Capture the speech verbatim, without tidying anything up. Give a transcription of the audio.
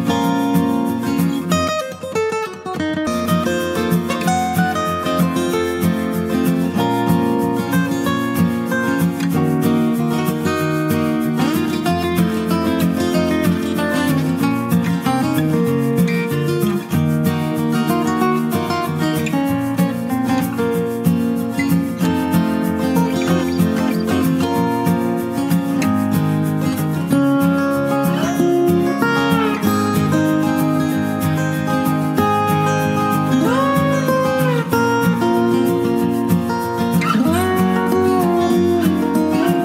(no speech)